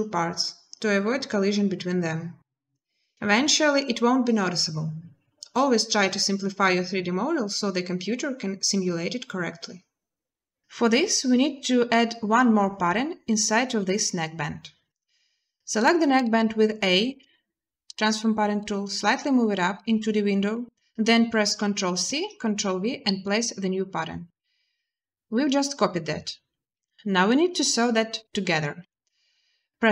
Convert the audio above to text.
parts to avoid collision between them. Eventually, it won't be noticeable. Always try to simplify your 3D model so the computer can simulate it correctly. For this, we need to add one more pattern inside of this neckband. Select the neckband with A, Transform Pattern tool, slightly move it up into the window, then press Ctrl-C, Ctrl-V and place the new pattern. We've just copied that. Now we need to sew that together.